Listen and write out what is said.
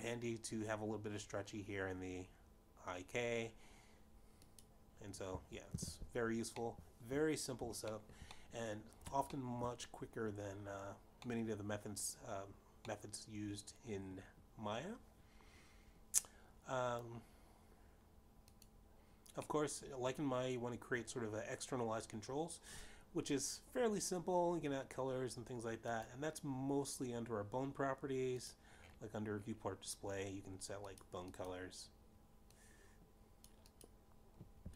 handy to have a little bit of stretchy here in the IK. And so, yeah, it's very useful, very simple to set up, and often much quicker than many of the methods used in Maya. Of course, like in Maya, you want to create sort of externalized controls, which is fairly simple. You can add colors and things like that, and that's mostly under our bone properties. Like under viewport display, you can set like bone colors.